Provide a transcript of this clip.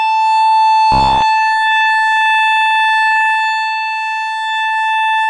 (no speech)